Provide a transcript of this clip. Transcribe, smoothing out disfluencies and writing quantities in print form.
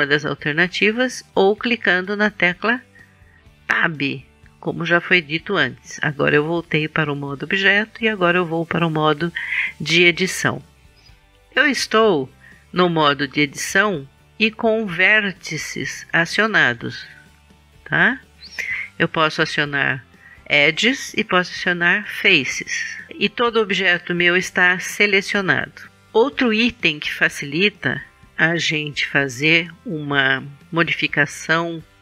das alternativas ou clicando na tecla Tab, como já foi dito antes. Agora eu voltei para o modo objeto e agora eu vou para o modo de edição. Eu estou no modo de edição e com vértices acionados, tá? Eu posso acionar Edges e posso acionar Faces. E todo objeto meu está selecionado. Outro item que facilita a gente fazer uma modificação